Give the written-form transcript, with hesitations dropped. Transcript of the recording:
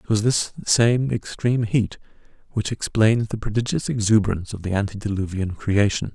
It was this same extreme heat which explains the prodigious exuberance of the antediluvian creation.